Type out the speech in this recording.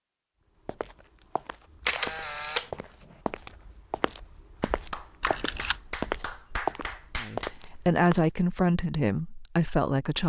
And as I confronted him, I felt like a child.